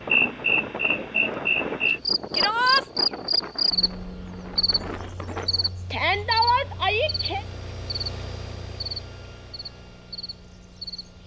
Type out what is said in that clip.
Get off! $10? Are you kidding?